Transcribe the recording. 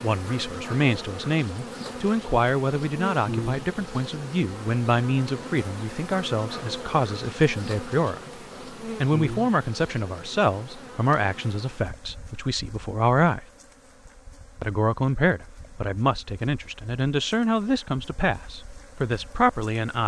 One resource remains to us, namely, to inquire whether we do not occupy different points of view when by means of freedom we think ourselves as causes efficient a priori, and when we form our conception of ourselves from our actions as effects, which we see before our eyes. Categorical imperative, but I must take an interest in it and discern how this comes to pass, for this properly and